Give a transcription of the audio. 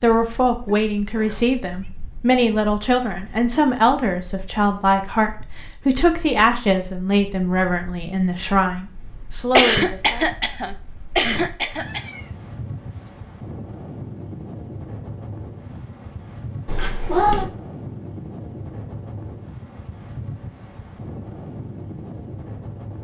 There were folk waiting to receive them, many little children, and some elders of childlike heart, who took the ashes and laid them reverently in the shrine. Slowly